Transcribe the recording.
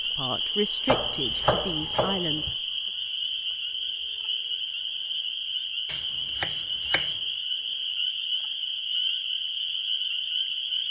part restricted to these islands.